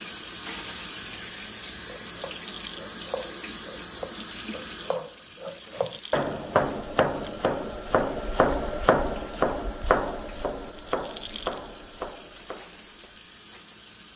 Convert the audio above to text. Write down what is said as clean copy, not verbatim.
(no speech)